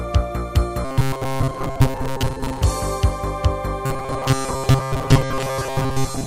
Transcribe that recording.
(no speech)